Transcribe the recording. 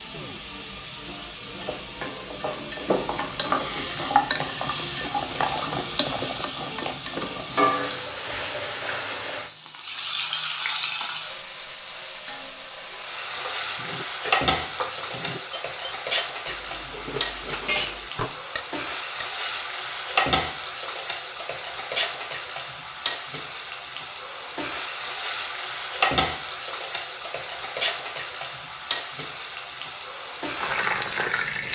(no speech)